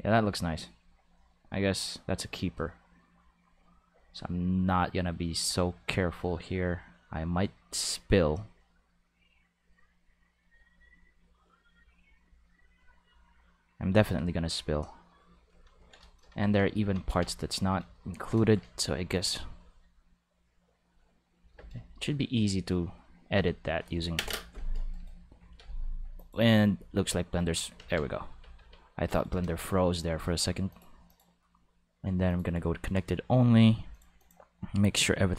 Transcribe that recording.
Yeah, that looks nice. I guess that's a keeper. So I'm not gonna be so careful here. I might spill. I'm definitely gonna spill. And there are even parts that's not included, so I guess it should be easy to edit that using. And looks like Blender's, there we go. I thought Blender froze there for a second. And then I'm gonna go to connected only. Make sure everything